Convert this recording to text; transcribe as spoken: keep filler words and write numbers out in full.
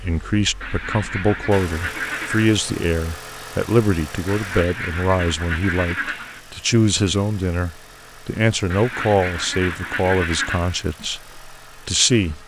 in creased but comfortable clothing, free as the air, at liberty to go to bed and rise when he liked, to choose his own dinner, to answer no call save the call of his conscience, to see,